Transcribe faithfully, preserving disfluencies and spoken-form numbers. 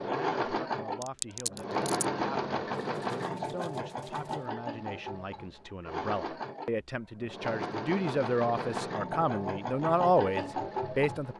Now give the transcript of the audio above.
on a lofty hill that stone which the popular imagination likens to an umbrella. They attempt to discharge the duties of their office are commonly, though not always, based on the